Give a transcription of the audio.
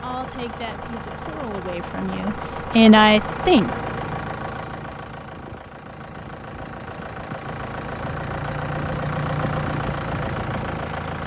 I'll take that piece of coral away from you, and I think...